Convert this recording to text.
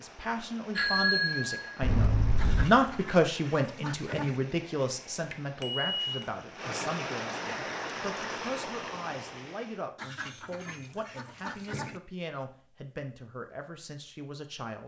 is passionately fond of music, I know. Not because she went into any ridiculous sentimental raptures about it, as some girls did, but because her eyes lighted up when she told me what in happiness her piano had been to her ever since she was a child.